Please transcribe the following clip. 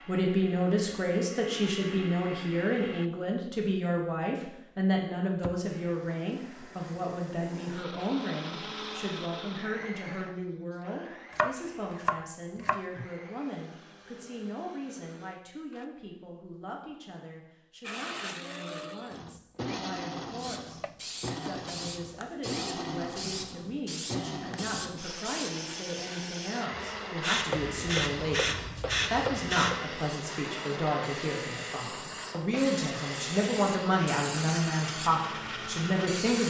Would it be no disgrace that she should be known here in England to be your wife, and that none of those of your rank, of what would then be her own rank, should welcome her into her new world?" Mrs. Boncassen, dear good woman, could see no reason why two young people who loved each other should not be married at once. Why, of course, except that it is evident to you as it is to me that she could not with propriety say anything else. "You'll have to do it sooner or later." That was not a pleasant speech for a daughter to hear from her father. A real gentleman should never want the money out of another man's pocket, should never think of